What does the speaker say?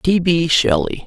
T.B. Shelley.